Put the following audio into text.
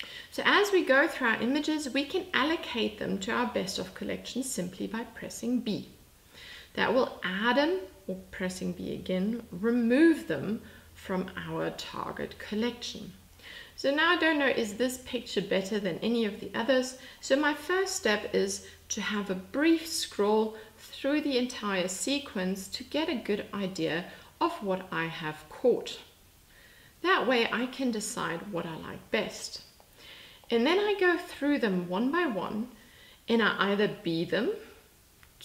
So as we go through our images, we can allocate them to our best of collection simply by pressing B. That will add them, or pressing B again, remove them from our target collection. So now I don't know, is this picture better than any of the others? So my first step is to have a brief scroll through the entire sequence to get a good idea of what I have caught. That way I can decide what I like best. And then I go through them one by one and I either B them